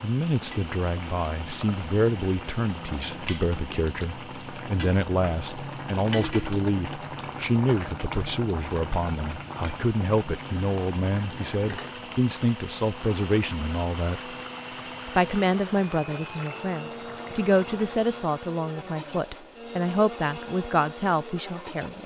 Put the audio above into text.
The minutes that dragged by seemed veritable eternities to Bertha Kircher, and then at last, and almost with relief, she knew that the pursuers were upon them. "I couldn't help it, you know, old man," he said. "Instinct of self-preservation and all that." "By command of my brother, the King of France, to go to the said assault along with my foot, and I hope that, with God's help, we shall carry it."